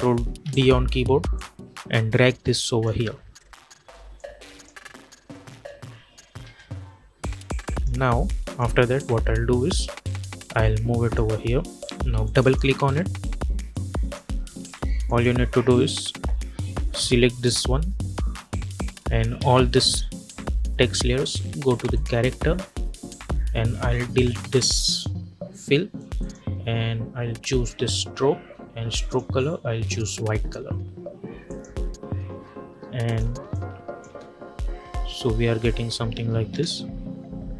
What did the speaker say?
Ctrl D on keyboard and drag this over here. Now after that, what I'll do is I'll move it over here. Now double click on it. All you need to do is select this one, and all this text layers, go to the character, and I'll delete this fill, and I'll choose this stroke, and stroke color I'll choose white color. And so we are getting something like this.